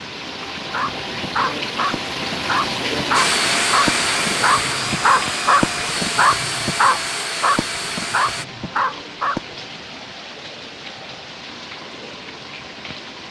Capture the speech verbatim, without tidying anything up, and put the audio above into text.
(no speech)